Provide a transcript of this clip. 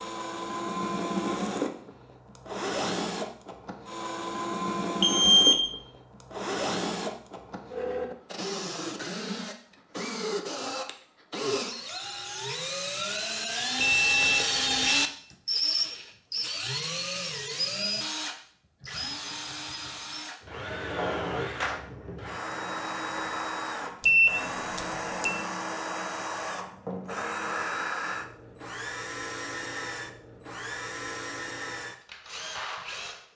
(no speech)